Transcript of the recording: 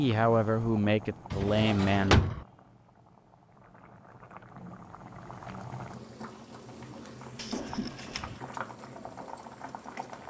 He, however, who maketh the lame man